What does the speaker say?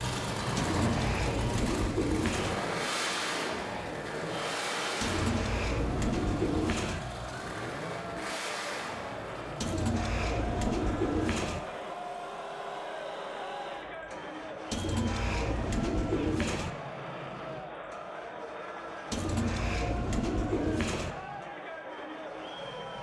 (no speech)